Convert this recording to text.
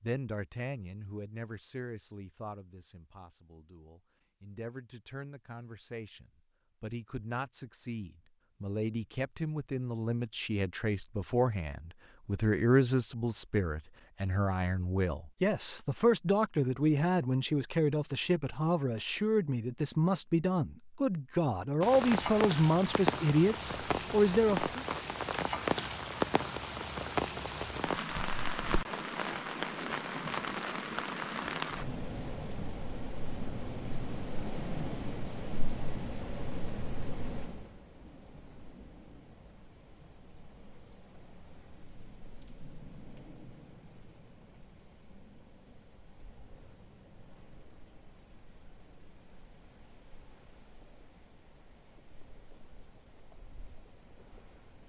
Then D'Artagnan, who had never seriously thought of this impossible duel, endeavored to turn the conversation; but he could not succeed. Milady kept him within the limits she had traced beforehand, with her irresistible spirit and her iron will. "Yes, the first doctor that we had when she was carried off the ship at Havre assured me that this must be done. Good God, are all these fellows monstrous idiots? Or is there a..."